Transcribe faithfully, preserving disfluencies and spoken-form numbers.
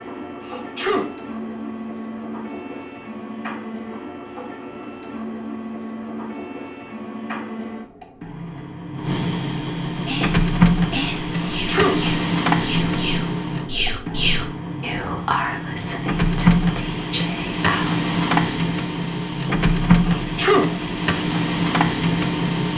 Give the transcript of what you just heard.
Phew. Are listening to D J Allen. True.